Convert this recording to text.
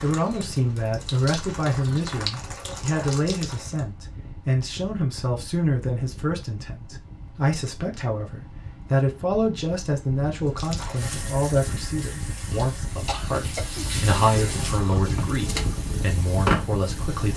It would almost seem that, arrested by her misery, he had delayed his ascent, and shown himself sooner than his first intent. I suspect, however, that it followed just as the natural consequence of all that proceeded. Warmth of heart in a higher or lower degree, and more or less quickly